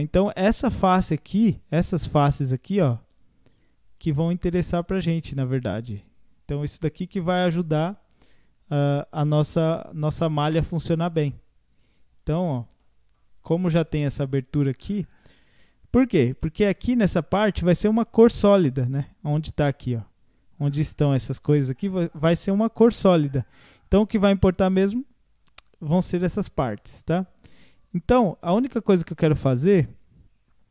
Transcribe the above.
Então, essa face aqui, essas faces aqui, ó, que vão interessar para a gente, na verdade. Então, isso daqui que vai ajudar a nossa malha a funcionar bem. Então, ó, como já tem essa abertura aqui, por quê? Porque aqui nessa parte vai ser uma cor sólida, né? Onde está aqui, ó, onde estão essas coisas aqui, vai ser uma cor sólida. Então, o que vai importar mesmo vão ser essas partes, tá? Então, a única coisa que eu quero fazer